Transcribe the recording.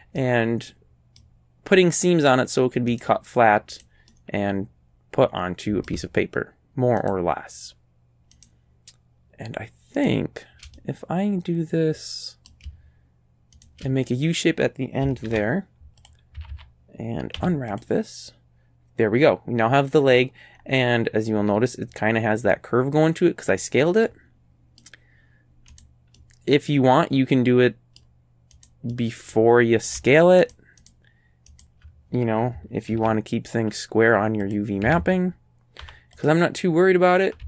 and putting seams on it so it could be cut flat and put onto a piece of paper, more or less. And I think if I do this and make a U shape at the end there and unwrap this, there we go. We now have the leg, and as you will notice, it kind of has that curve going to it because I scaled it. If you want, you can do it before you scale it. You know, if you want to keep things square on your UV mapping, because I'm not too worried about it.